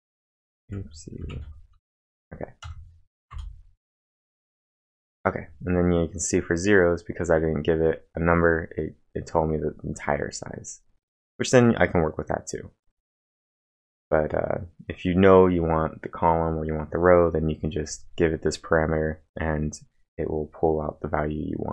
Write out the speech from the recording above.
Oopsie. Okay. Okay, and then you can see for zeros, because I didn't give it a number, it told me the entire size, which then I can work with that too. But if you know you want the column or you want the row, then you can just give it this parameter and it will pull out the value you want.